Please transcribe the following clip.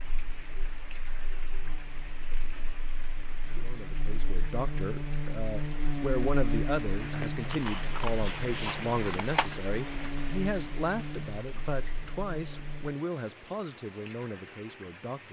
Known of a case where where one of the others has continued to call on patients longer than necessary. He has laughed about it, but twice, when Will has positively known of a case where doctor